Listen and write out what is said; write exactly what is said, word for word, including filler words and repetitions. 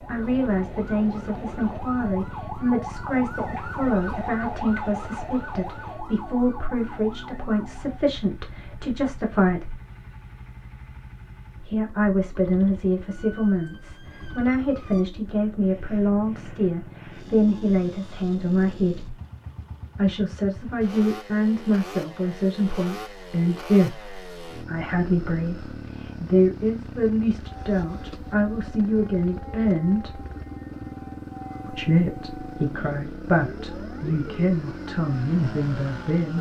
I realised the dangers of this inquiry and the disgrace that would follow if our attempt was suspected before proof reached a point sufficient to justify it. Here I whispered in his ear for several minutes. When I had finished, he gave me a prolonged stare. Then he laid his hand on my head. I shall satisfy you and myself on a certain point, and if, I hardly breathe, there is the least doubt, I will see you again, and... Not yet, he cried, but you cannot tell me anything about them.